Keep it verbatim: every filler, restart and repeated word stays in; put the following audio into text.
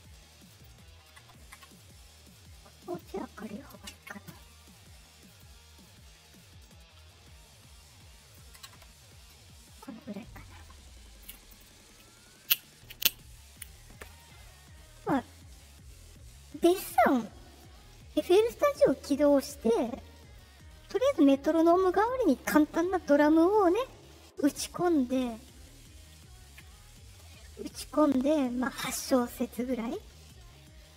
어떻게 아까리요?このぐらいかな。まあデッサン エフエル スタジオを起動して、とりあえずメトロノーム代わりに簡単なドラムをね打ち込んで打ち込んでまあはち小節ぐらい